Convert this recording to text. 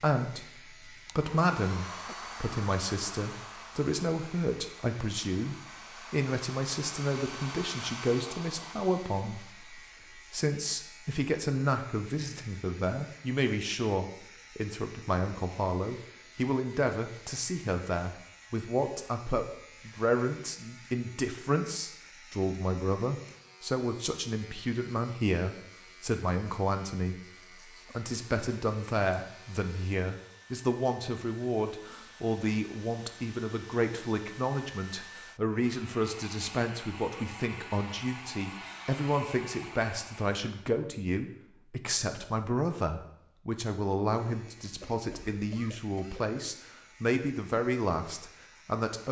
Aunt, but madam, put in my sister, there is no hurt, I presume, in letting my sister know the condition she goes to Miss Howe upon, since, if he gets a knack of visiting her there, you may be sure, interrupted my uncle Harlowe, he will endeavour to see her there. With what apparent indifference, drawled my brother. So would such an impudent man here, said my uncle Antony, and 'tis better done there than here. Is the want of reward, or the want even of a grateful acknowledgment, a reason for us to dispense with what we think our duty? Every one thinks it best that I should go to you, except my brother, which I will allow him to deposit in the usual place, may be the very last, and that